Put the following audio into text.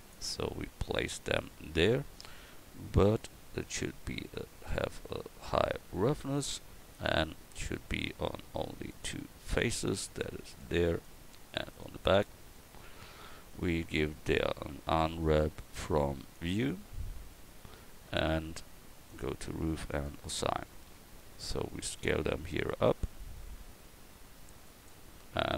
so we place them there, but it should be have a high roughness and should be on only 2 faces, that is there and on the back. We give there an unwrap from view and go to roof and assign. So we scale them here up and